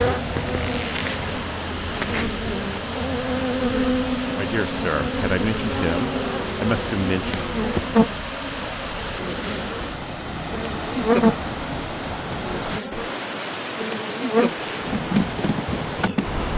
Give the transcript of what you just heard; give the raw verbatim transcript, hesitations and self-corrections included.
My dear sir, had I mentioned him, I must have mentioned...